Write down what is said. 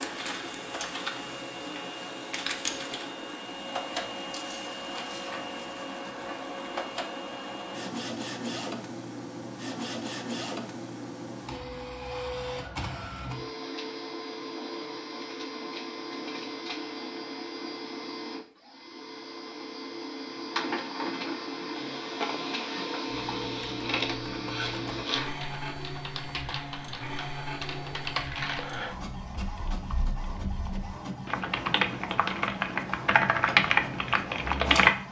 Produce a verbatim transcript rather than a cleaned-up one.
(no speech)